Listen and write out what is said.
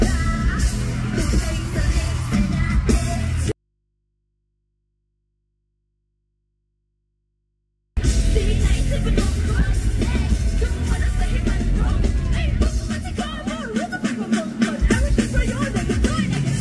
(no speech)